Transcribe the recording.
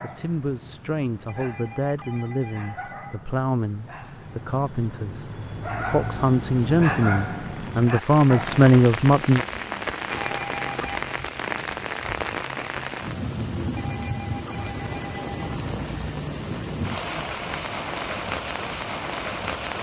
The timbers strain to hold the dead and the living, the ploughmen, the carpenters, the fox-hunting gentlemen, and the farmers smelling of mutton.